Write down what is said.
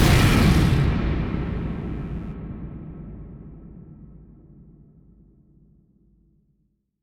(no speech)